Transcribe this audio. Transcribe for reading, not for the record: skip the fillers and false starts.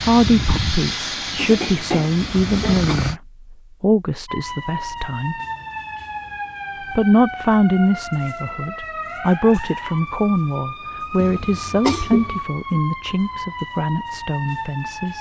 Hardy poppies should be sown even earlier. August is the best time. But not found in this neighbourhood. I brought it from Cornwall, where it is so plentiful in the chinks of the granite stone fences